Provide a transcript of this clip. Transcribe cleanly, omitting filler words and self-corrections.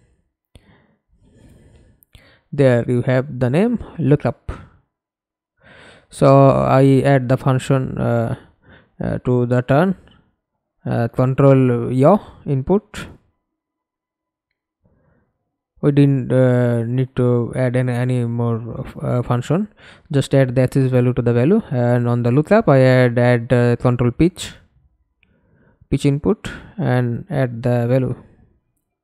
There you have the name lookup. So I add the function to the turn control your input. We didn't need to add any more function, just add the axis value to the value, and on the lookup I add control pitch input and add the value.